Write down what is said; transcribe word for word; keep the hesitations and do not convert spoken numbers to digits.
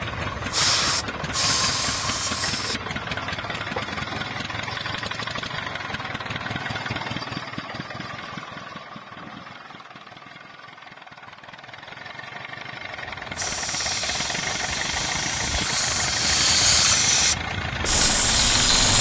(no speech)